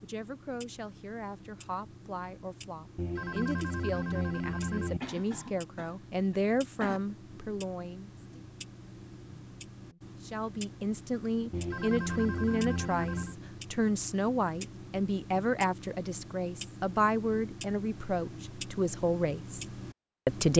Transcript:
whichever crow shall hereafter hop, fly, or flop into this field during the absence of Jimmy Scarecrow, and therefrom purloin, shall be instantly, in a twinkling and a trice, turned snow white, and be ever after a disgrace, a byword, and a reproach to his whole race. Today